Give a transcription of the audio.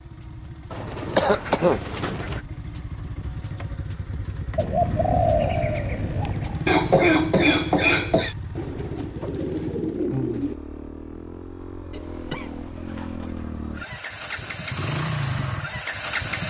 (no speech)